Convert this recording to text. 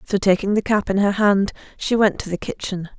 So taking the cap in her hand, she went to the kitchen.